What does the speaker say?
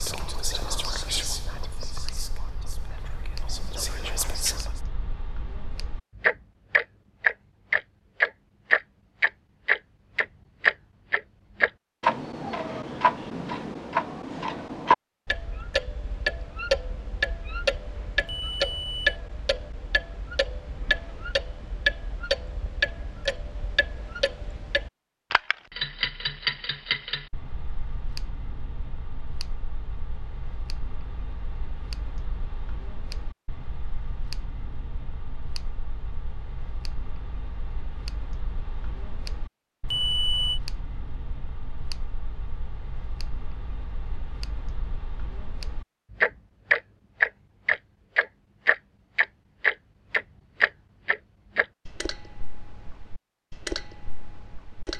(no speech)